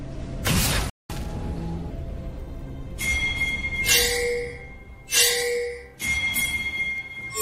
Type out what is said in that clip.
(no speech)